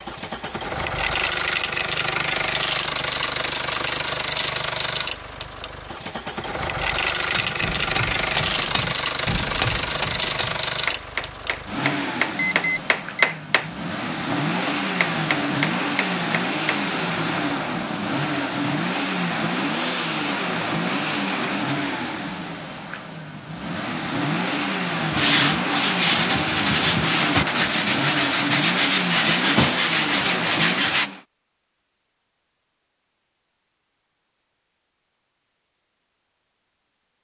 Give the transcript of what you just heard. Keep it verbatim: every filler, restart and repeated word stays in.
(no speech)